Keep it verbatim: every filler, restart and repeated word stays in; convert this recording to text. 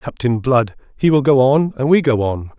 Captain Blood, he will go on, and we go on.